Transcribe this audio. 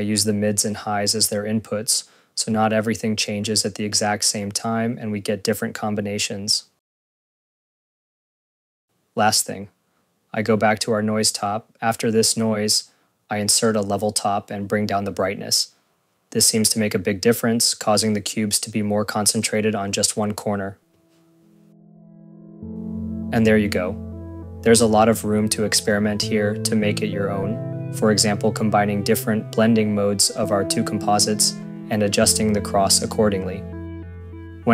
I use the mids and highs as their inputs, so not everything changes at the exact same time and we get different combinations. Last thing, I go back to our noise top. After this noise, I insert a level top and bring down the brightness. This seems to make a big difference, causing the cubes to be more concentrated on just one corner. And there you go. There's a lot of room to experiment here to make it your own. For example, combining different blending modes of our two composites and adjusting the cross accordingly.